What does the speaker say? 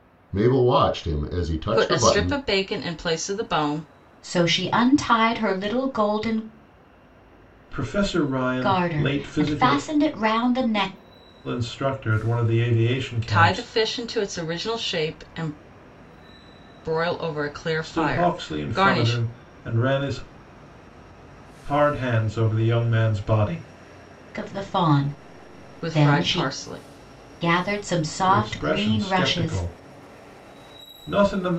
Mabel watched him as he touched the button. Put a strip of bacon in place of the bone. So she untied her little golden Professor Ryan, garter, late physical, and fastened it round the neck. Instructor at one of the aviation camps. Tie the fish into its original shape and broil over a clear fire. Hawksley in front of him and ran his hard hands over the young man's body. Of the fawn. With fried parsley. Gathered some soft green rushes. Nothing